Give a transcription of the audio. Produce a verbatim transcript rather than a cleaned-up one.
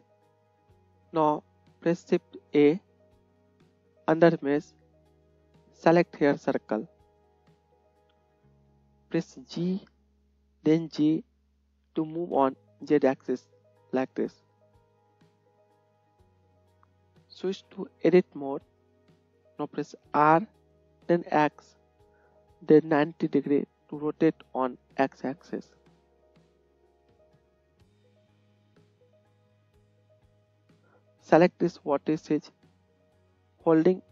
Now press Shift A. Under mesh, select hair circle. Press G, then G to move on Z axis like this. Switch to edit mode. Now press R, then X, then ninety degree to rotate on X axis. Select this vertex edge, holding